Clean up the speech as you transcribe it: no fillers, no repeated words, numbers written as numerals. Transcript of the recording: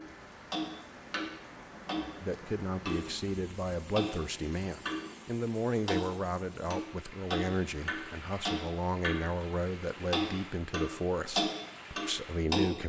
that could not be exceeded by a bloodthirsty man. In the morning they were routed out with early energy and hustled along a narrow road that led deep into the forests of a new